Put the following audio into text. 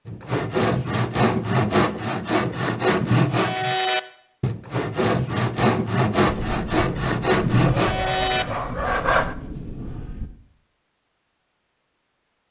(no speech)